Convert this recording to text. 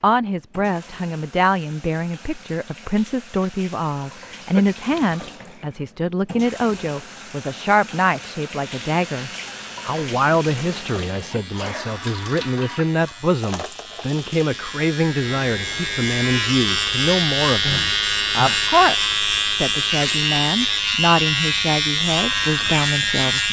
On his breast hung a medallion bearing a picture of Princess Dorothy of Oz, and in his hand, as he stood looking at Ojo, was a sharp knife shaped like a dagger. How wild a history, I said to myself, is written within that bosom. Then came a craving desire to keep the man in view, to know more of him. "Of course," said the Shaggy Man, nodding his shaggy head, as though themselves